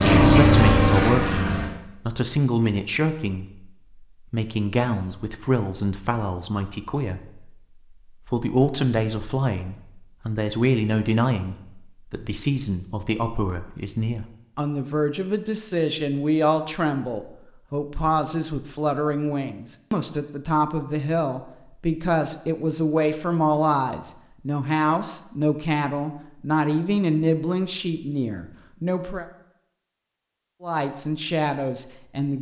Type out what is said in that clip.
Dressmakers are working, not a single minute shirking, making gowns with frills and fallals mighty queer. For the autumn days are flying, and there's really no denying that the season of the opera is near. On the verge of a decision, we all tremble. Hope pauses with fluttering wings, almost at the top of the hill, because it was away from all eyes. No house, no cattle, not even a nibbling sheep near. No lights and shadows, and the